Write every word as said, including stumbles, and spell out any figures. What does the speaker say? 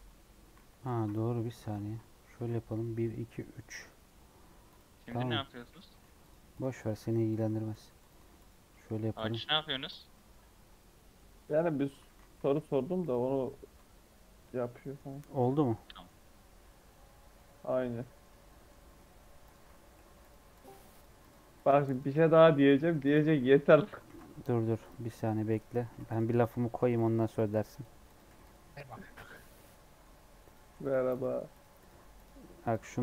Ha doğru, bir saniye. Şöyle yapalım. bir, iki, üç. Şimdi tamam. Ne yapıyorsunuz? Boş ver, seni ilgilendirmez. Şöyle yapalım. Ağaç ne yapıyorsunuz? Yani bir soru sordum da onu yapıyor falan. Oldu mu? Tamam. Aynen. Bak bir şey daha diyeceğim. Diyecek yeter. Dur dur bir saniye bekle. Ben bir lafımı koyayım, ondan sonra dersin. Merhaba. Merhaba. Bak şu